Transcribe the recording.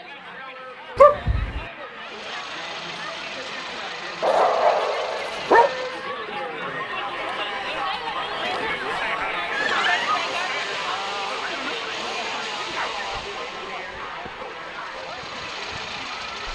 (no speech)